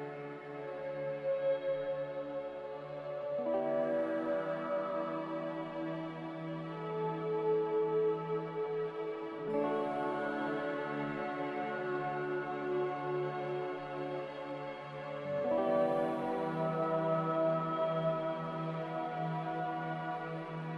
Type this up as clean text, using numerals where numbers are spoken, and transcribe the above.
(no speech)